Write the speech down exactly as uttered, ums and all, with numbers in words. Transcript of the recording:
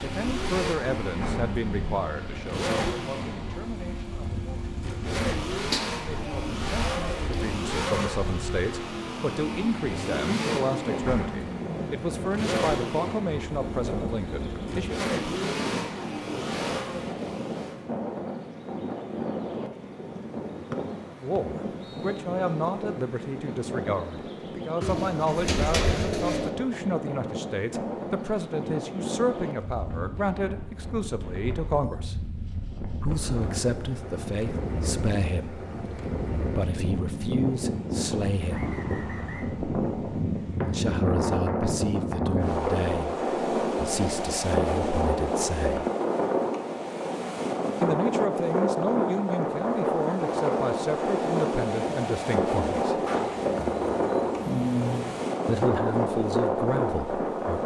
If any further evidence had been required to show that there was a determination of the grievances from the southern states, but to increase them to the last extremity, it was furnished by the proclamation of President Lincoln, issued war, which I am not at liberty to disregard, because of my knowledge that in the Constitution of the United States, the President is usurping a power granted exclusively to Congress. Whoso accepteth the faith, spare him, but if he refuse, slay him. And Shahrazad perceived the dawn of day, and ceased to say what it did say. In the nature of things, no union can be formed except by separate, independent, and distinct parties. Mm, little handfuls of gravel are